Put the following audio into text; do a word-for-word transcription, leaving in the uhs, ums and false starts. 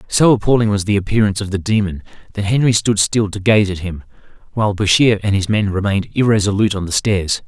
So appalling was the appearance of the demon that Henry stood still to gaze at him, while Bashir and his men remained irresolute on the stairs.